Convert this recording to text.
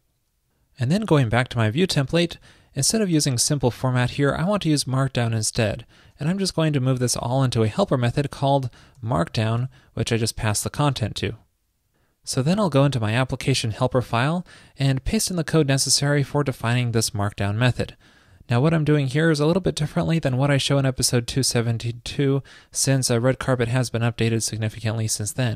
And then going back to my view template, instead of using simple format here, I want to use Markdown instead. And I'm just going to move this all into a helper method called Markdown, which I just passed the content to. So then I'll go into my application helper file and paste in the code necessary for defining this Markdown method. Now what I'm doing here is a little bit differently than what I show in episode 272, since Red Carpet has been updated significantly since then.